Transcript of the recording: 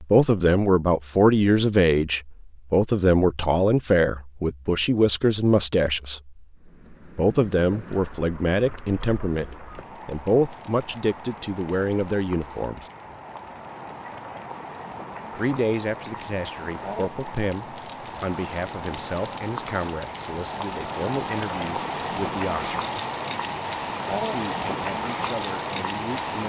Both of them were about 40 years of age. Both of them were tall and fair, with bushy whiskers and mustaches. Both of them were phlegmatic in temperament, and both much addicted to the wearing of their uniforms. 3 days after the catastrophe, Corporal Pym, on behalf of himself and his comrades, solicited a formal interview with the officer. See and at each other in